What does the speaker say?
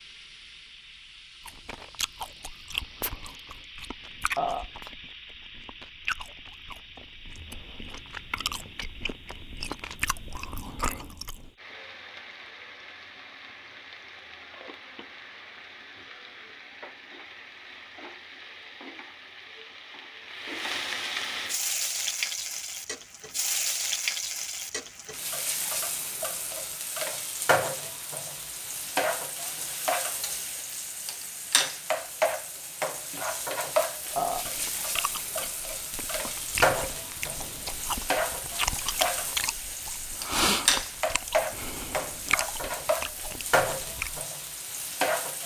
(no speech)